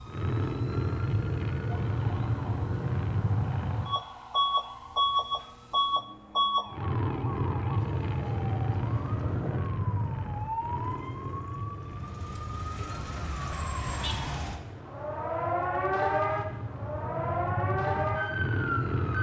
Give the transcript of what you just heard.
(no speech)